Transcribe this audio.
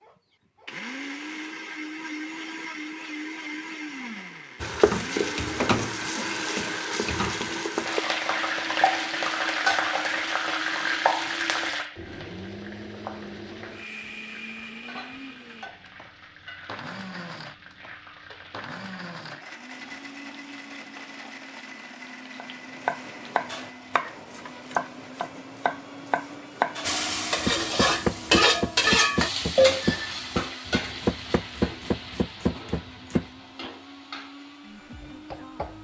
(no speech)